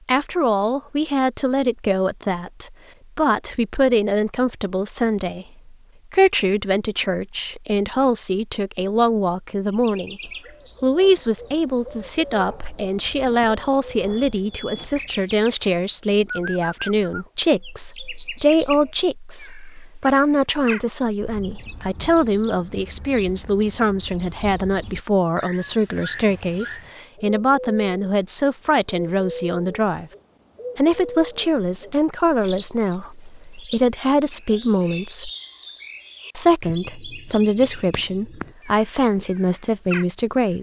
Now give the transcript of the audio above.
After all, we had to let it go at that, but we put in an uncomfortable Sunday. Gertrude went to church, and Halsey took a long walk in the morning. Louise was able to sit up, and she allowed Halsey and Liddy to assist her downstairs late in the afternoon. Chicks. Day-old chicks. But I'm not trying to sell you any. I told him of the experience Louise Armstrong had had the night before on the circular staircase, and about the man who had so frightened Rosie on the drive. And if it was cheerless and colorless now, it had had its big moments. Second, from the description, I fancied must have been Mr. Graves.